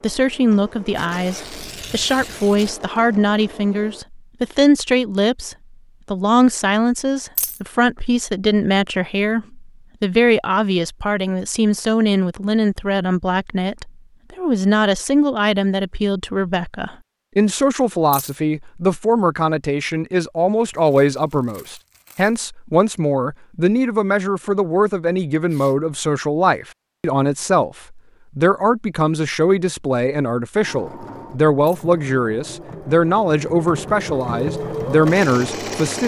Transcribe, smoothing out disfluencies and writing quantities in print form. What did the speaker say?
The searching look of the eyes, the sharp voice, the hard, knotty fingers, the thin, straight lips, the long silences, the front piece that didn't match her hair, the very obvious parting that seemed sewn in with linen thread on black net. There was not a single item that appealed to Rebecca. In social philosophy, the former connotation is almost always uppermost. Hence, once more, the need of a measure for the worth of any given mode of social life on itself. Their art becomes a showy display and artificial, their wealth luxurious, their knowledge over-specialized, their manners fastidious.